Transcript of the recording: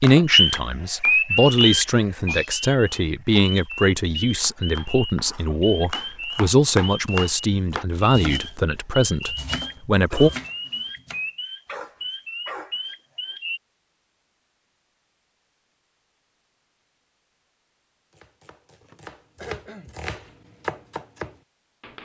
In ancient times, bodily strength and dexterity being of greater use and importance in war, was also much more esteemed and valued than at present, when a poor